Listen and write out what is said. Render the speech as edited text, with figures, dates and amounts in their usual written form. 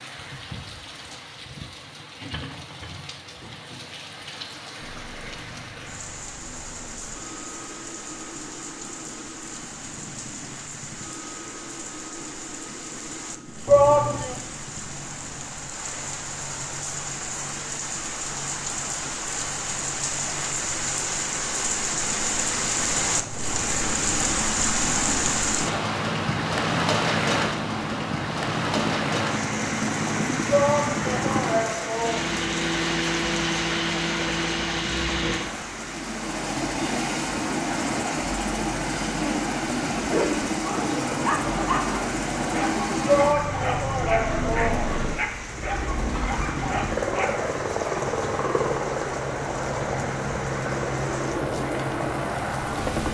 (no speech)